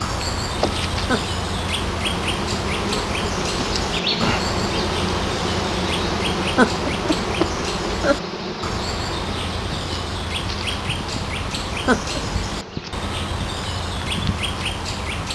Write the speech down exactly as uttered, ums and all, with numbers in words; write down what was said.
Huh.